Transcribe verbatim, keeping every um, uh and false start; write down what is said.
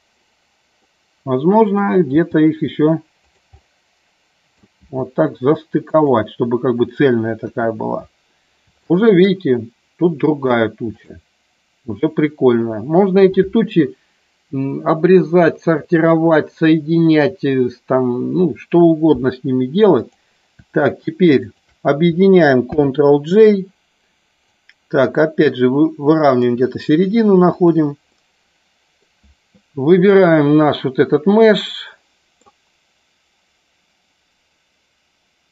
Возможно, где-то их еще вот так застыковать, чтобы как бы цельная такая была. Уже видите, тут другая туча. Уже прикольная. Можно эти тучи обрезать, сортировать, соединять, там, ну, что угодно с ними делать. Так, теперь объединяем контрол джей. Так, опять же выравниваем, где-то середину находим. Выбираем наш вот этот меш.